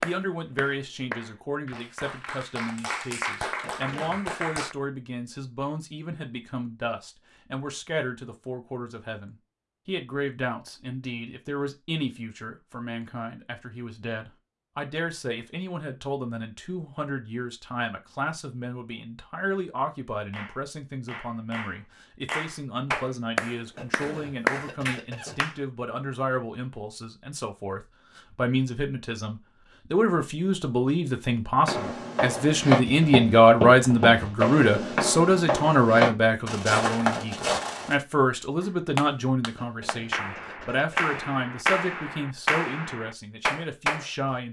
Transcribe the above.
He underwent various changes according to the accepted custom in these cases, and long before the story begins, his bones even had become dust, and were scattered to the four quarters of heaven. He had grave doubts, indeed, if there was any future for mankind after he was dead. I dare say if anyone had told them that in 200 years' time a class of men would be entirely occupied in impressing things upon the memory, effacing unpleasant ideas, controlling and overcoming instinctive but undesirable impulses, and so forth, by means of hypnotism, they would have refused to believe the thing possible. As Vishnu, the Indian god, rides in the back of Garuda, so does Etana ride in the back of the Babylonian eagle. At first, Elizabeth did not join in the conversation, but after a time, the subject became so interesting that she made a few shy and